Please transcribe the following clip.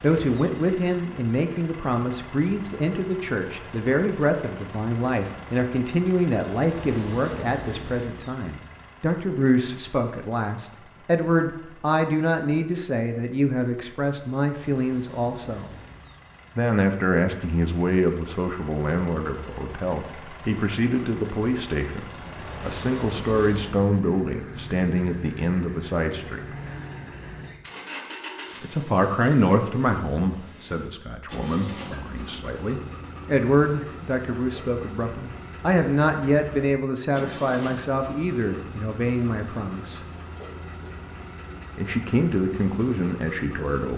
Those who went with him in making the promise breathed into the church the very breath of divine life and are continuing that life-giving work at this present time. Dr. Bruce spoke at last. "Edward, I do not need to say that you have expressed my feelings also." Then, after asking his way of the sociable landlord of the hotel, he proceeded to the police station, a single-storied stone building standing at the end of a side street. "It's a far cry north to my home," said the Scotchwoman, coloring slightly. "Edward," Dr. Bruce spoke abruptly, "I have not yet been able to satisfy myself either in obeying my promise." And she came to the conclusion, as she tore it open,